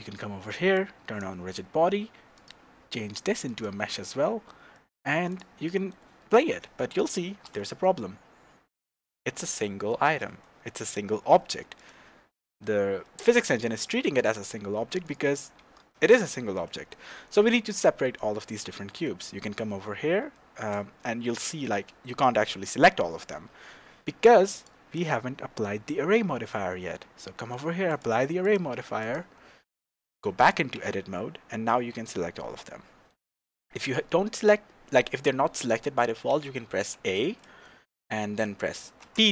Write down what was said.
You can come over here, turn on rigid body, change this into a mesh as well, and you can play it, but you'll see there's a problem. It's a single item. It's a single object. The physics engine is treating it as a single object because it is a single object. So we need to separate all of these different cubes. You can come over here and you'll see like you can't actually select all of them because we haven't applied the array modifier yet. So come over here, apply the array modifier, go back into edit mode, and now you can select all of them. If you don't select, like if they're not selected by default, you can press A and then press T